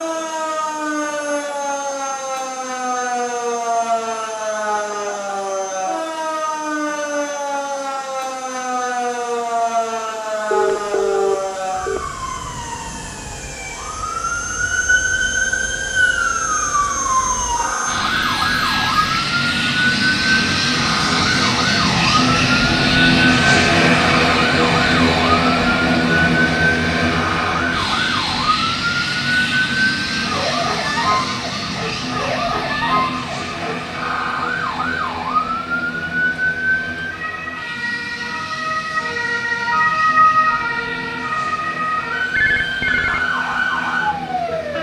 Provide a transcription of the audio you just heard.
(no speech)